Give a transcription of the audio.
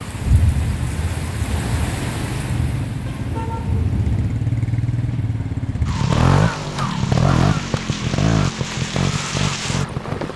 (no speech)